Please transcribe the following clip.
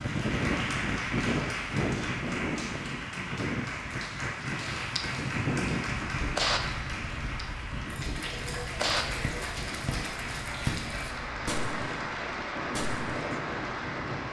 (no speech)